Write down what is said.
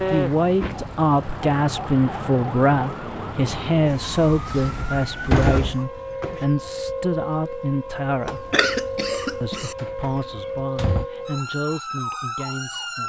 He waked up gasping for breath, his hair soaked with perspiration, and stood up in terror of the passers-by and jostling against him.